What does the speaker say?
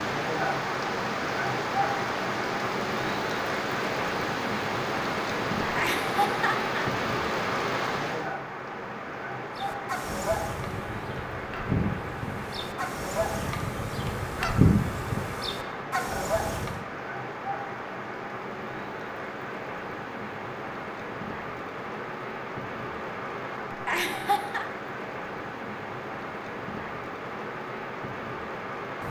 (no speech)